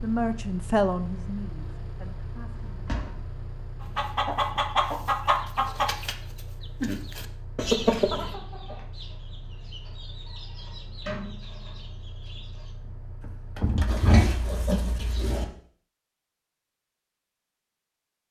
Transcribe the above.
The merchant fell on his knees and